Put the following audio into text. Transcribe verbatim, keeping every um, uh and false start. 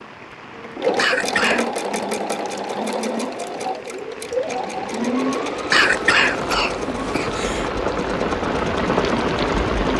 (no speech)